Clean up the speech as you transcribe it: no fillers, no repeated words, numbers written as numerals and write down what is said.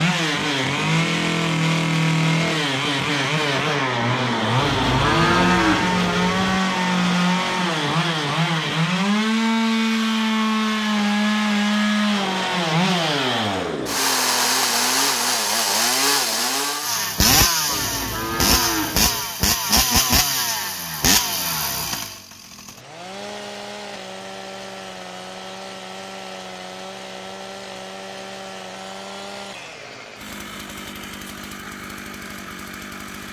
(no speech)